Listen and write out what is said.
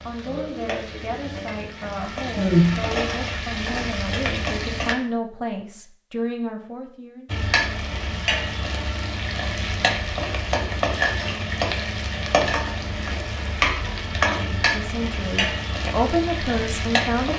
On going there to get a site for our home, but we booked for more than a week. We could find no place. During our 4th year in the century, opened the purse and found a